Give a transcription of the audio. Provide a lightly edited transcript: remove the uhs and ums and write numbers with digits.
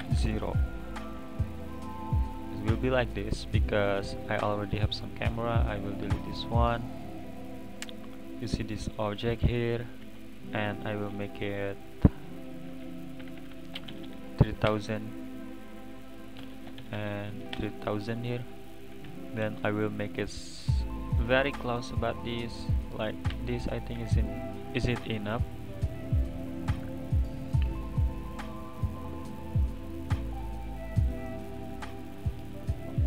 0. It will be like this because I already have some camera. I will delete this one. You see this object here, and I will make it 3000 and 3000 here. Then I will make it very close about this, like this. I think is it enough?